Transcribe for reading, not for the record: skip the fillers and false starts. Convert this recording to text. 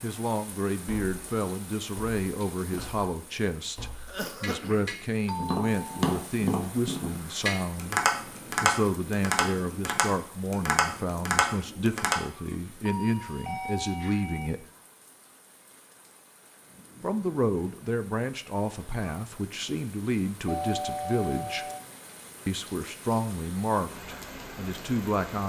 His long gray beard fell in disarray over his hollow chest. His breath came and went with a thin whistling sound, as though the damp air of this dark morning found as much difficulty in entering as in leaving it. From the road there branched off a path which seemed to lead to a distant village. These were strongly marked, and his two black eyes